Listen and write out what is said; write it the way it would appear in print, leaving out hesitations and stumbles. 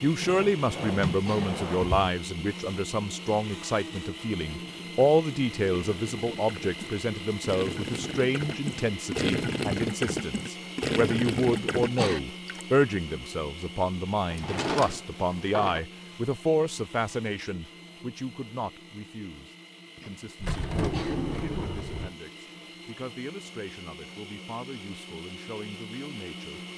You surely must remember moments of your lives in which, under some strong excitement of feeling, all the details of visible objects presented themselves with a strange intensity and insistence, whether you would or no, urging themselves upon the mind and thrust upon the eye with a force of fascination which you could not refuse. Consistency in this appendix, because the illustration of it will be farther useful in showing the real nature